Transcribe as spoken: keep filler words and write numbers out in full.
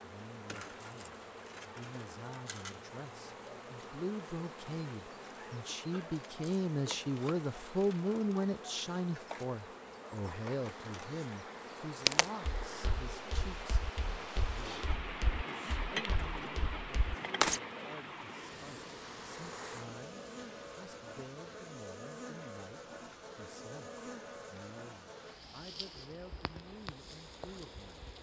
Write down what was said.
One looked like Dinazad in a dress of blue brocade, and she became as she were the full moon when it shineth forth. O hail to him whose locks his cheeks intricate, who smote me until hard to smite, since I hast veiled the morning in night. He said, Nay, I but veiled the moon in two of them.